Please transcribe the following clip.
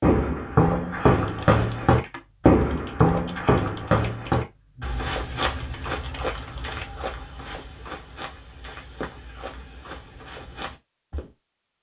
(no speech)